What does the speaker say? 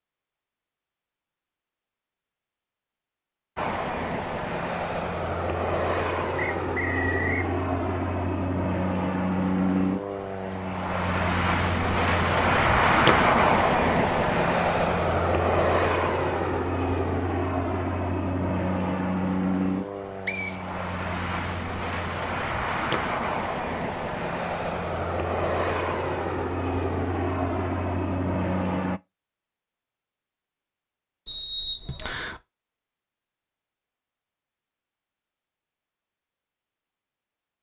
(no speech)